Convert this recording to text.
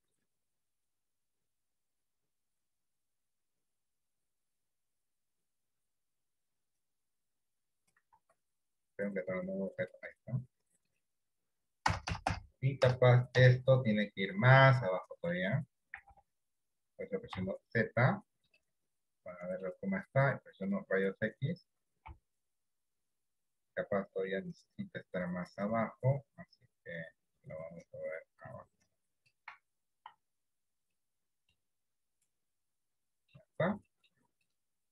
Ahí está. Y capaz esto tiene que ir más abajo todavía. Pues presiono Z para ver cómo está. Presiono rayos X. Capaz todavía necesita estar más abajo. Así que lo vamos a ver abajo. Ya está.